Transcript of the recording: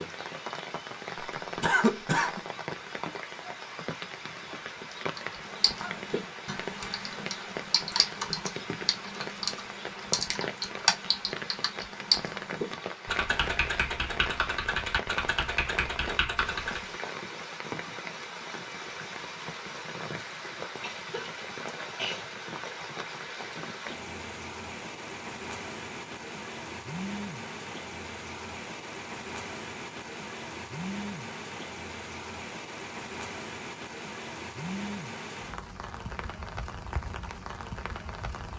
(no speech)